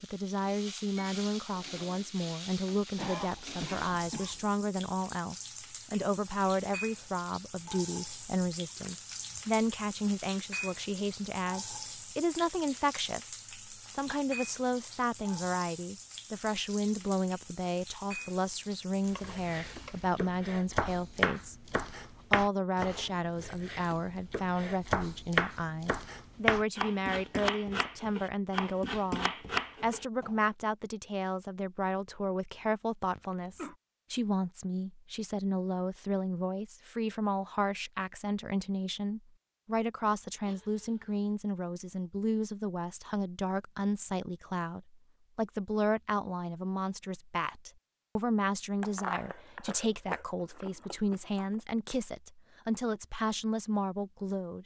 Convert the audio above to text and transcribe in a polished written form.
but the desire to see Magdalene Crawford once more and to look into the depths of her eyes was stronger than all else, and overpowered every throb of duty and resistance. Then, catching his anxious look, she hastened to add, "It is nothing infectious. Some kind of a slow, sapping variety." The fresh wind blowing up the bay tossed the lustrous rings of hair about Magdalene's pale face. All the routed shadows of the hour had found refuge in her eyes. They were to be married early in September and then go abroad. Estabrook mapped out the details of their bridal tour with careful thoughtfulness. "She wants me," she said in a low, thrilling voice, free from all harsh accent or intonation. Right across the translucent greens and roses and blues of the west hung a dark, unsightly cloud, like the blurred outline of a monstrous bat. Overmastering desire to take that cold face between his hands and kiss it until its passionless marble glowed